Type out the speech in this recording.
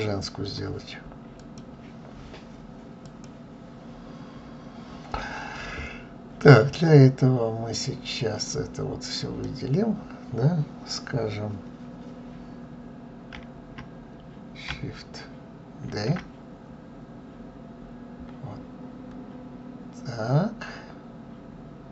женскую сделать. Так, для этого мы сейчас это вот все выделим, да, скажем Shift-D. Вот так.